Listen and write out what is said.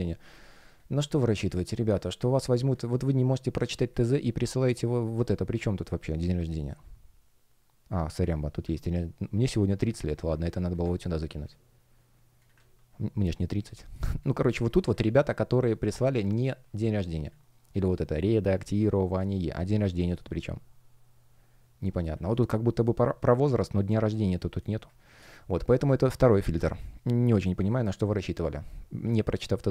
На что вы рассчитываете, ребята? Что у вас возьмут, вот вы не можете прочитать ТЗ и присылаете вот это. При чем тут вообще день рождения? Сорямба, тут есть. Мне сегодня 30 лет, ладно, это надо было вот сюда закинуть. Мне ж не 30. Ну, короче, вот тут вот ребята, которые прислали не день рождения. Или вот это редактирование. А день рождения тут при чем? Непонятно. Вот тут как будто бы про возраст, но дня рождения тут нету. Вот, поэтому это второй фильтр. Не очень понимаю, на что вы рассчитывали, не прочитав ТЗ.